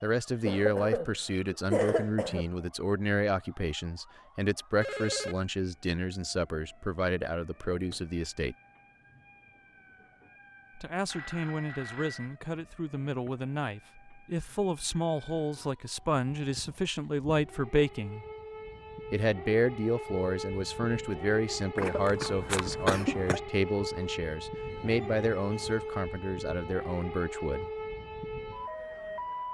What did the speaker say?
The rest of the year, life pursued its unbroken routine with its ordinary occupations and its breakfasts, lunches, dinners, and suppers provided out of the produce of the estate. To ascertain when it has risen, cut it through the middle with a knife. If full of small holes like a sponge, it is sufficiently light for baking. It had bare deal floors and was furnished with very simple hard sofas, armchairs, tables, and chairs, made by their own serf carpenters out of their own birch wood.